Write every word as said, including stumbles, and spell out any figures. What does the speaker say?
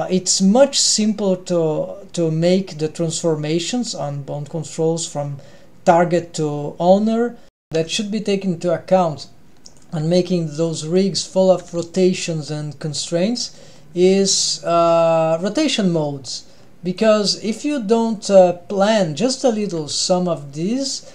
It's much simpler to, to make the transformations on bond controls from target to owner. That should be taken into account and making those rigs full of rotations and constraints is uh, rotation modes. Because if you don't uh, plan just a little some of these,